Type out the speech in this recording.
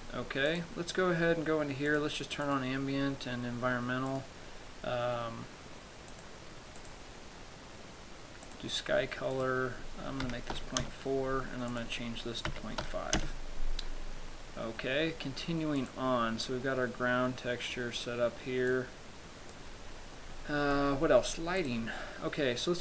Okay, let's go ahead and go into here. Let's just turn on ambient and environmental. Do sky color. I'm going to make this 0.4 and I'm going to change this to 0.5. Okay, continuing on. So we've got our ground texture set up here. What else? Lighting. Okay, so let's